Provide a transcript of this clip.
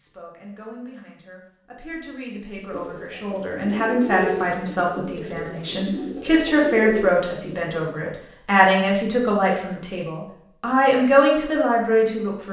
spoke, and going behind her, appeared to read the paper over her shoulder, and having satisfied himself with the examination, kissed her fair throat as he bent over it, adding, as he took a light from the table, "I am going to the library to look for